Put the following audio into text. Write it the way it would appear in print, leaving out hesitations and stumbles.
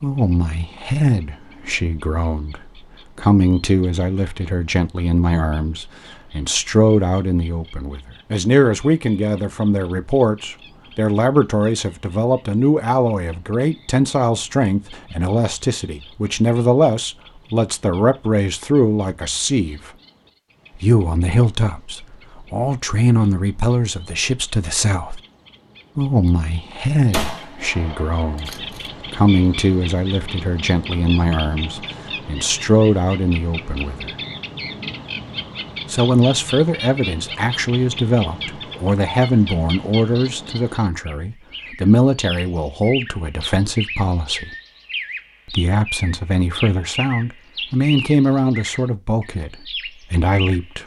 "Oh, my head!" she groaned, coming to as I lifted her gently in my arms and strode out in the open with her. "As near as we can gather from their reports, their laboratories have developed a new alloy of great tensile strength and elasticity, which nevertheless lets the rep rays through like a sieve. You on the hilltops, all train on the repellers of the ships to the south." "Oh, my head!" she groaned, coming to as I lifted her gently in my arms and strode out in the open with her. So unless further evidence actually is developed, or the heaven-born orders to the contrary, the military will hold to a defensive policy. The absence of any further sound, the man came around a sort of bulkhead, and I leaped